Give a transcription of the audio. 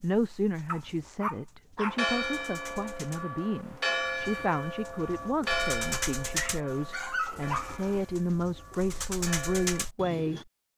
No sooner had she said it than she felt herself quite another being. She found she could at once say anything she chose, and say it in the most graceful and brilliant way.